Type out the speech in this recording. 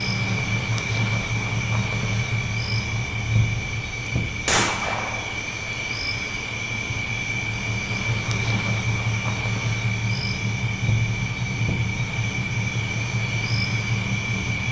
(no speech)